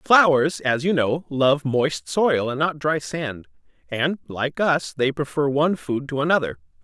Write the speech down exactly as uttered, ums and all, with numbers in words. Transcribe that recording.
Flowers, as you know, love moist soil and not dry sand. And, like us, they prefer one food to another.